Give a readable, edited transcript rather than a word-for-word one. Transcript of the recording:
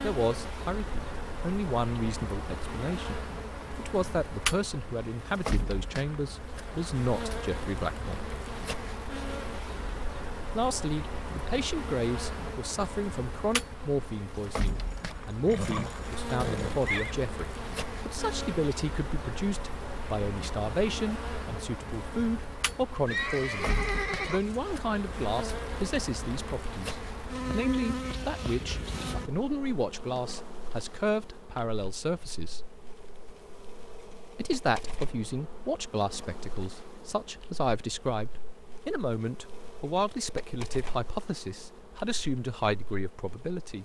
There was, apparently, only one reasonable explanation, which was that the person who had inhabited those chambers was not Geoffrey Blackmore. Lastly, the patient Graves was suffering from chronic morphine poisoning, and morphine was found in the body of Geoffrey. But such debility could be produced by only starvation, unsuitable food, or chronic poisoning. But only one kind of glass possesses these properties, namely that which, like an ordinary watch glass, has curved parallel surfaces. It is that of using watch glass spectacles, such as I have described. In a moment, a wildly speculative hypothesis had assumed a high degree of probability.